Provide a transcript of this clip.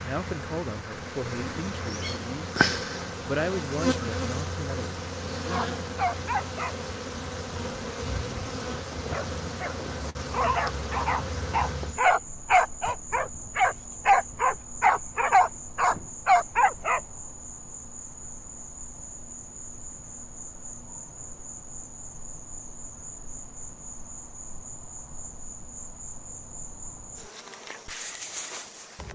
I often called on her for her interest, but I was warned not to meddle.